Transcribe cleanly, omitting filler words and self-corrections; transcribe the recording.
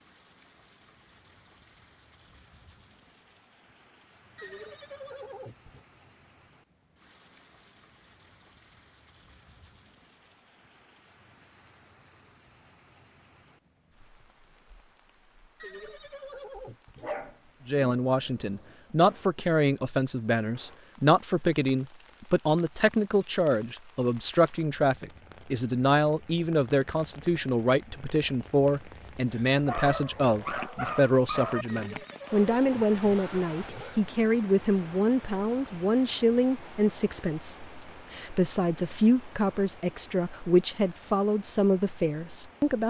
Jail in Washington, not for carrying offensive banners, not for picketing, but on the technical charge of obstructing traffic, is a denial even of their constitutional right to petition for and demand the passage of the federal suffrage amendment. When Diamond went home at night, he carried with him £1, 1 shilling, and 6 pence, besides a few coppers extra which had followed some of the fares. Think about